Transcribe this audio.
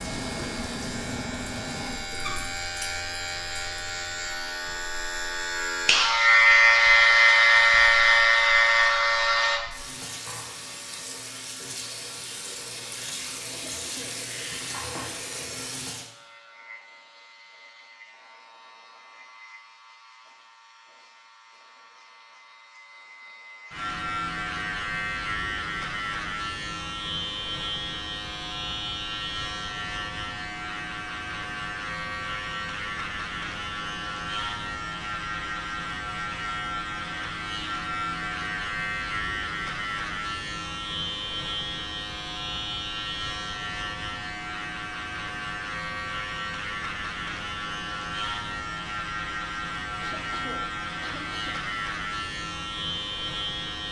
(no speech)